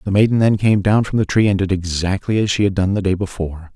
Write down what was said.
The maiden then came down from the tree and did exactly as she had done the day before.